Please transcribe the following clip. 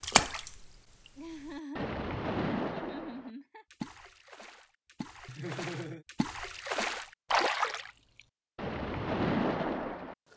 (no speech)